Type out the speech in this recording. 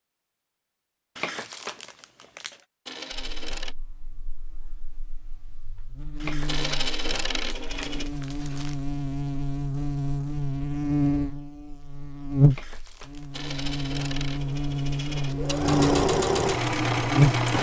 (no speech)